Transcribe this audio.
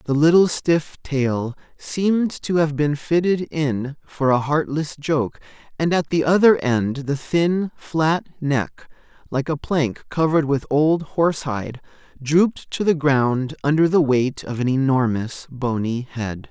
The little stiff tail seemed to have been fitted in for a heartless joke, and at the other end the thin, flat neck, like a plank covered with old horsehide, drooped to the ground under the weight of an enormous bony head.